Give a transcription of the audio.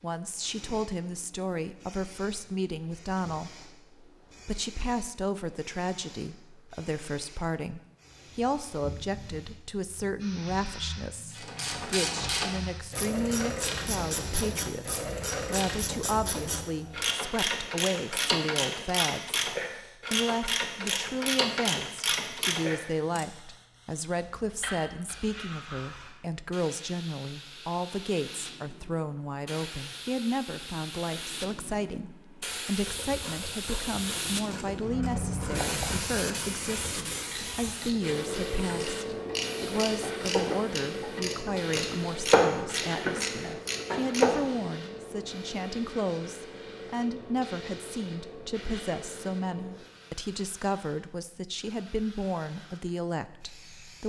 Once she told him the story of her first meeting with Donal, but she passed over the tragedy of their first parting. He also objected to a certain raffishness, which, in an extremely mixed crowd of patriots, rather too obviously swept away silly old fads, and left the truly advanced to do as they liked. As Redcliffe said in speaking of her, and girls generally, all the gates are thrown wide open. He had never found life so exciting, and excitement had become more vitally necessary to her existence as the years had passed. It was of an order requiring a more serious atmosphere. She had never worn such enchanting clothes, and never had seemed to possess so many. What he discovered was that she had been born of the elect,